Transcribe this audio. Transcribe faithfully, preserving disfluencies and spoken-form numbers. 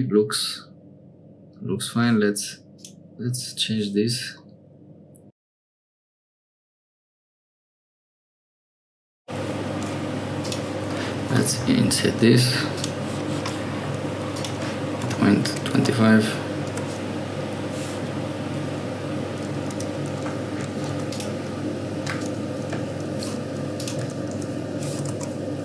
looks looks fine. Let's let's change this. Let's insert this point twenty-five.